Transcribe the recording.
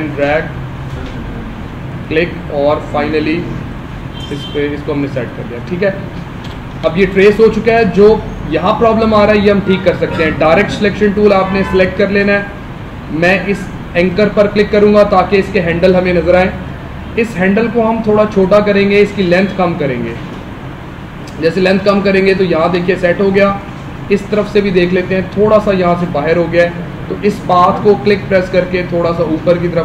Drag, click और finally इसको हमने सेट कर दिया। ठीक है, अब ये ट्रेस हो चुका है। जो यहाँ प्रॉब्लम आ रहा है ये हम ठीक कर सकते हैं। डायरेक्ट सिलेक्शन टूल आपने सिलेक्ट कर लेना है। मैं इस एंकर पर क्लिक करूँगा ताकि इसके हैंडल हमें नजर आए। इस हैंडल को हम थोड़ा छोटा करेंगे, इसकी लेंथ कम करेंगे। जैसे लेंथ कम करेंगे तो यहाँ देखिए सेट हो गया। इस तरफ से भी देख लेते हैं, थोड़ा सा यहाँ से बाहर हो गया है, तो इस पाथ को क्लिक प्रेस करके थोड़ा सा ऊपर की तरफ